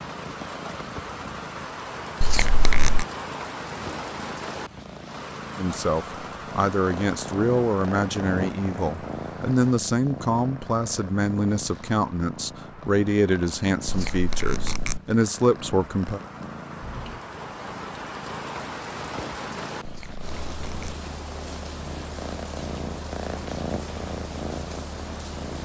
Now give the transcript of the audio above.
himself, either against real or imaginary evil, and then the same calm, placid manliness of countenance radiated his handsome features, and his lips were composed.